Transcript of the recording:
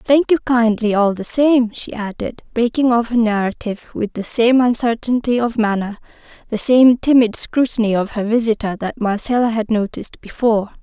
"Thank you kindly all the same," she added, breaking off her narrative with the same uncertainty of manner, the same timid scrutiny of her visitor that Marcella had noticed before.